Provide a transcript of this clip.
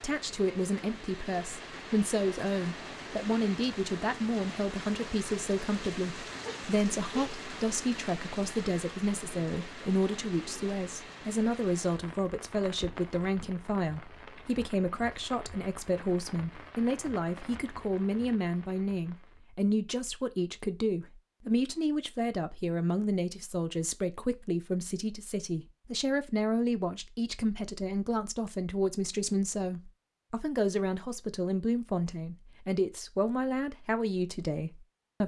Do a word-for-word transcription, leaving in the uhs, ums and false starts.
Attached to it was an empty purse, Monceux's own, but one indeed which had that morn held the hundred pieces so comfortably. Thence a hot, dusty trek across the desert was necessary in order to reach Suez. As another result of Robert's fellowship with the rank and file, he became a crack shot and expert horseman. In later life he could call many a man by name, and knew just what each could do. The mutiny which flared up here among the native soldiers spread quickly from city to city. The sheriff narrowly watched each competitor and glanced often towards Mistress Monceux. Often goes around hospital in Bloemfontein, and it's, "Well, my lad, how are you today?"